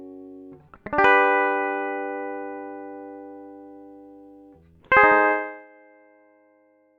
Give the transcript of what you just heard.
(no speech)